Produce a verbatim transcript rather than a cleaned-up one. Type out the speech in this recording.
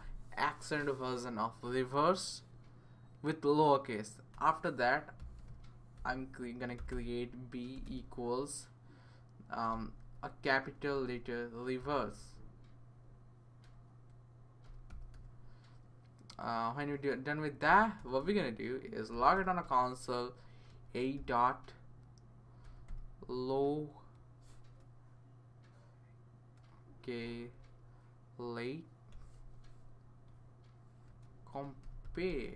accent version of reverse with lowercase. After that, I'm gonna create b equals um, a capital letter reverse. Uh, when we're done with that, what we're gonna do is log it on a console a dot low k late compare